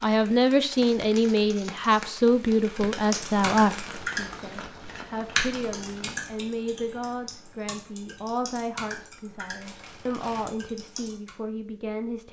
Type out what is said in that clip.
"I have never seen any maiden half so beautiful as thou art," he said. "Have pity on me, and may the gods grant thee all thy heart's desires." He threw them all into the sea before he began his tale.